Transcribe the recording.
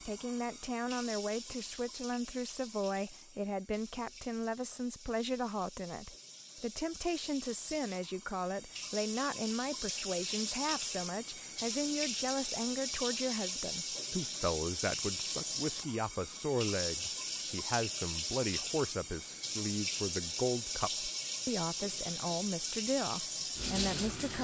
taking that town on their way to Switzerland through Savoy. It had been Captain Levison's pleasure to halt in it. The temptation to sin, as you call it, lay not in my persuasions half so much as in your jealous anger toward your husband. 2 fellows that would suck whiskey off a sore leg. He has some bloody horse up his sleeve for the Gold Cup. The office and all Mr. Dill, and that Mr.